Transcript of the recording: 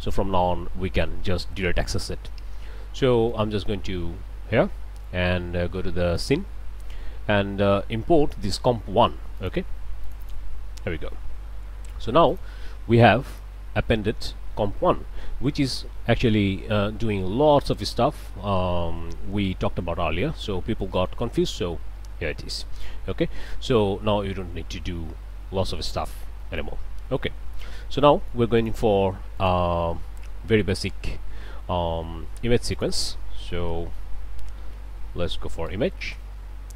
So from now on we can just direct access it. So I'm just going to here and go to the scene and import this comp1. Okay, here we go. So now we have appended comp1, which is actually doing lots of stuff we talked about earlier, so people got confused. So here it is. Okay, so now you don't need to do lots of stuff anymore. Okay, so now we're going for very basic image sequence. So let's go for image.